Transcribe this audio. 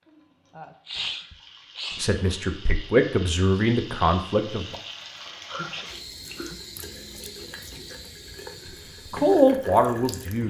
said Mr. Pickwick, observing the conflict of cold water will do,